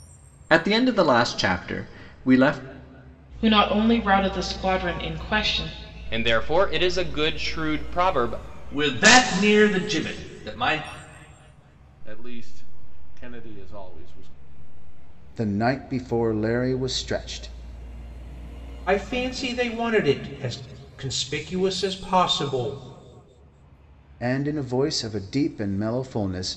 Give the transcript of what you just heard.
At the end of the last chapter, we left who not only routed the squadron in question, and therefore it is a good shrewd proverb, with that near the gibbet, that my... At least, Kennedy as always was... The night before Larry was stretched. I fancy they wanted it as conspicuous as possible. And in a voice of a deep and mellow fullness,